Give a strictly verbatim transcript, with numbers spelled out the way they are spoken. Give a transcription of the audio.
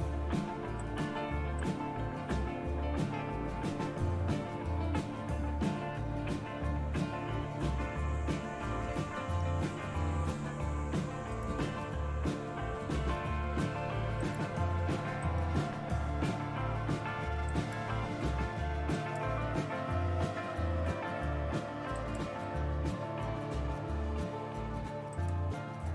(no speech)